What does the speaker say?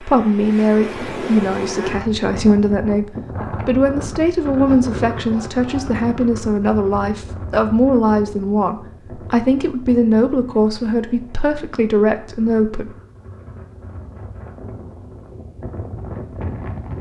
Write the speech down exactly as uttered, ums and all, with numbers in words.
Pardon me, Mary, you know I used to catechize you under that name, but when the state of a woman's affections touches the happiness of another life, of more lives than one, I think it would be the nobler course for her to be perfectly direct and open.